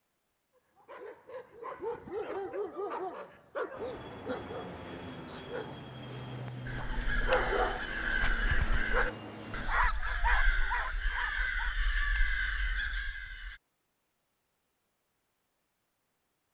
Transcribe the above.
(no speech)